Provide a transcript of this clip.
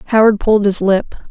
Howard pulled his lip.